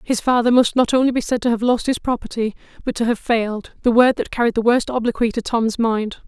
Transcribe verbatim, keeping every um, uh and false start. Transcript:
His father must not only be said to have lost his property, but to have failed, the word that carried the worst obloquy to Tom's mind.